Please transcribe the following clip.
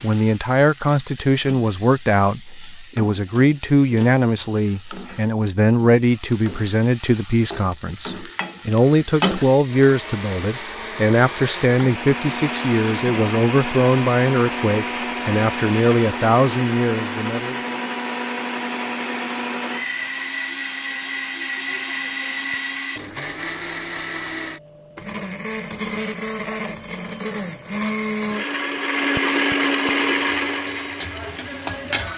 When the entire Constitution was worked out, it was agreed to unanimously, and it was then ready to be presented to the peace conference. It only took 12 years to build it, and after standing 56 years, it was overthrown by an earthquake, and after nearly 1,000 years, the metal...